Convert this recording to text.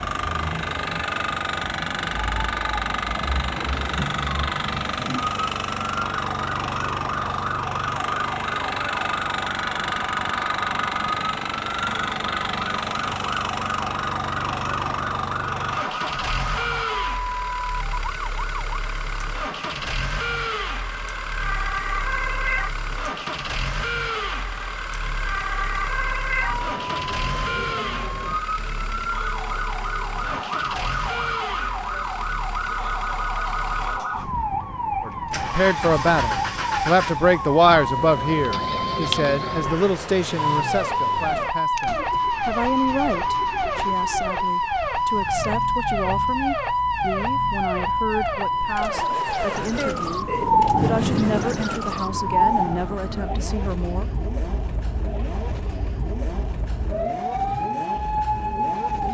Prepared for a battle. We'll have to break the wires above here, he said, as the little station in Reseska flashed past them. Have I any right, she asked sadly, to accept what you offer me? Leave when I had heard what passed at the interview, that I should never enter the house again and never attempt to see her more?